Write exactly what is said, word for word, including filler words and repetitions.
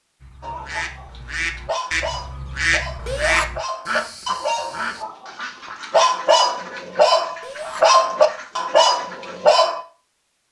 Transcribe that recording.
(no speech)